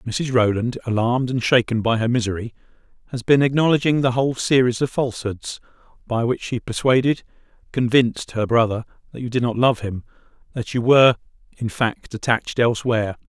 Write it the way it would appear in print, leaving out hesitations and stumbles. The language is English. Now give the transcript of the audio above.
Mrs. Rowland, alarmed and shaken by her misery, has been acknowledging the whole series of falsehoods by which she convinced her brother that you did not love him, that you were, in fact, attached elsewhere,